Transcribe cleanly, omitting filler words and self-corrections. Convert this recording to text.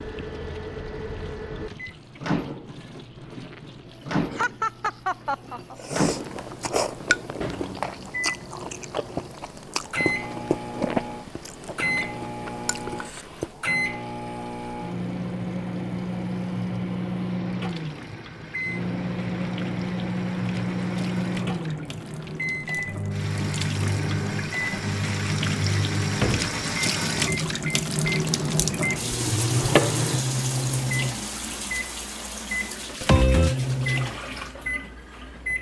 (no speech)